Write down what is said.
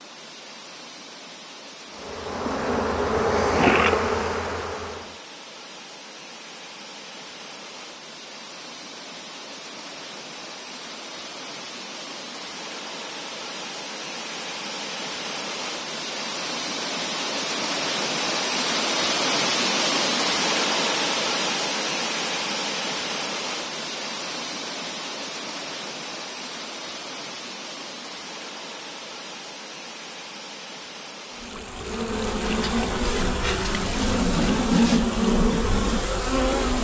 (no speech)